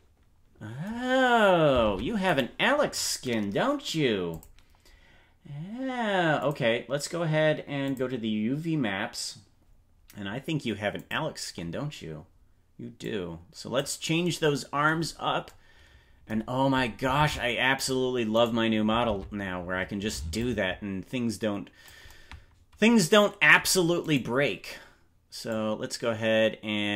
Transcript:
Oh, you have an Alex skin, don't you? Yeah, okay, let's go ahead and go to the UV maps. And I think you have an Alex skin, don't you? You do. So let's change those arms up. And oh my gosh, I absolutely love my new model now, where I can just do that and things don't absolutely break. So let's go ahead and